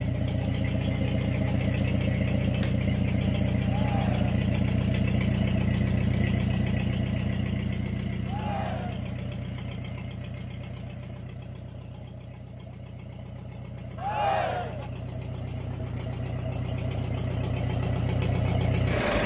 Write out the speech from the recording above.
(no speech)